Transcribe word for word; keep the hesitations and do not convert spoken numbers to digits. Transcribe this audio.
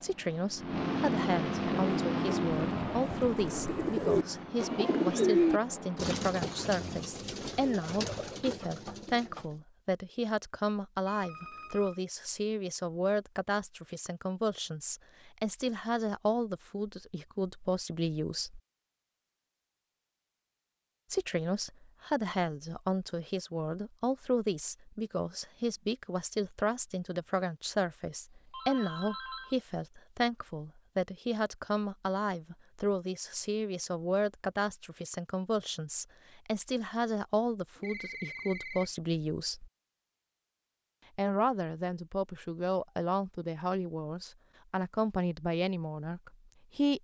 Citrinus had held onto his word all through this, because his beak was still thrust into the frog's surface, and now he felt thankful that he had come alive through this series of world catastrophes and convulsions, and still had all the food he could possibly use. Citrinus had held onto his word all through this, because his beak was still thrust into the frog's surface, and now he felt thankful that he had come alive through this series of world catastrophes and convulsions, and still had all the food he could possibly use. And rather than the Pope should go alone to the holy wars, unaccompanied by any monarch, he